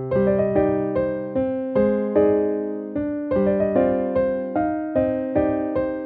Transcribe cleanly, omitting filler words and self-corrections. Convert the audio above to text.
(no speech)